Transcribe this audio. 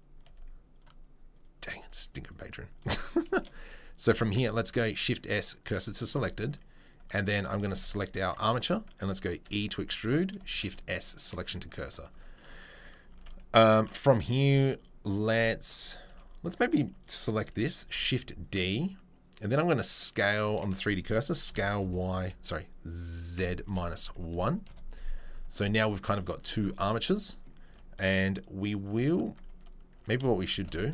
Dang it, stinker patron. So from here, let's go Shift S, cursor to selected, and then I'm going to select our armature, and let's go E to extrude, Shift S, selection to cursor. From here, let's maybe select this, Shift D, and then I'm going to scale on the 3D cursor, scale Z -1. So now we've kind of got two armatures, and we will, maybe what we should do